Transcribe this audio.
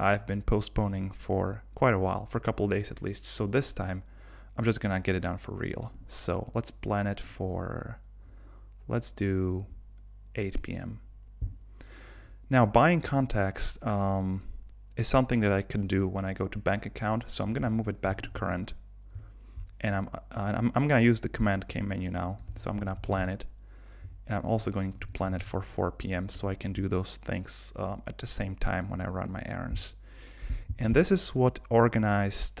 I've been postponing for quite a while, for a couple of days at least. So this time I'm just gonna get it done for real. So let's plan it for, let's do 8 p.m. Now buying contacts is something that I can do when I go to bank account. So I'm gonna move it back to current, and I'm gonna use the command K menu now. So I'm gonna plan it, and I'm also going to plan it for 4 p.m. so I can do those things at the same time when I run my errands. And this is what organized